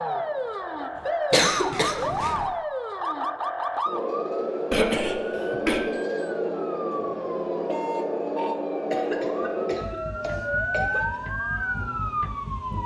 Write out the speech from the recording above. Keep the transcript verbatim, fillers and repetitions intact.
(no speech)